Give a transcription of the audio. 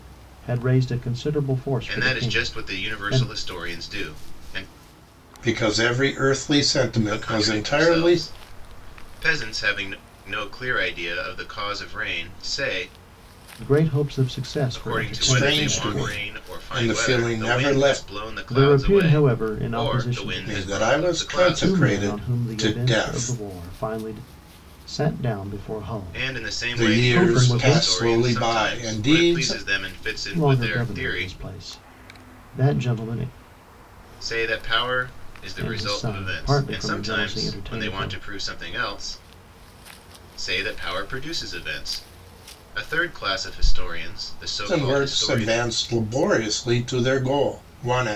had raised a considerable force for the king. And that is just what the universal historians do. Because every earthly sentiment was entirely... Peasants, having no clear idea of the cause of rain, say... Great hopes of success according to whether they want rain or fine weather, the feeling never left. There appeared, however, in opposition to that I was consecrated on whom the events of the war finally sat down before Hull. And in the same way, the years passed slowly by, and deeds pleases them and fits in with their theory. That gentleman say that power is the result of events, and sometimes, when they want to prove something else, say that power produces events. A third class of historians, the so-called historians, advanced laboriously to their goal. One